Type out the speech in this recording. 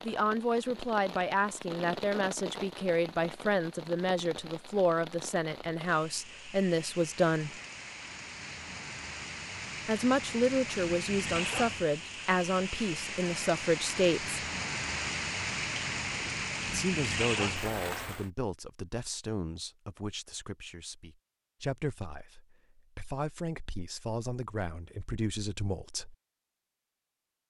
The envoys replied by asking that their message be carried by friends of the measure to the floor of the Senate and House, and this was done. As much literature was used on suffrage as on peace in the suffrage states. It seemed as though those walls had been built of the deaf stones of which the scriptures speak. Chapter 5. A 5-franc piece falls on the ground and produces a tumult.